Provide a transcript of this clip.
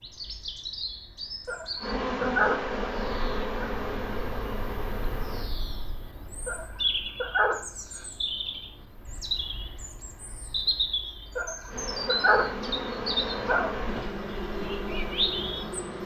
(no speech)